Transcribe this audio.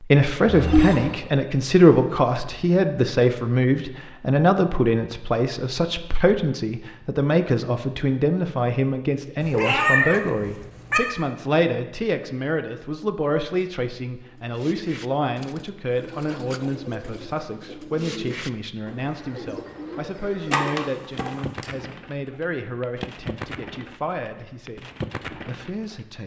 In a fret of panic and at considerable cost, he had the safe removed and another put in its place of such potency that the makers offered to indemnify him against any loss from burglary. 6 months later, T.X. Meredith was laboriously tracing an elusive line which occurred on an ordnance map of Sussex when the Chief Commissioner announced himself. "I suppose you know that gentleman has made a very heroic attempt to get you fired," he said. "Affairs had taken